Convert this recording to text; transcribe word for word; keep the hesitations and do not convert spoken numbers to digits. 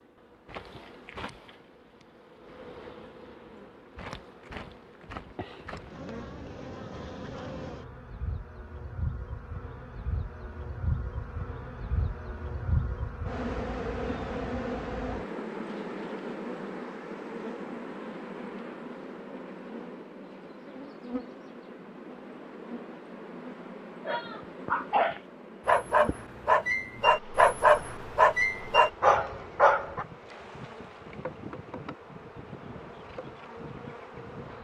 (no speech)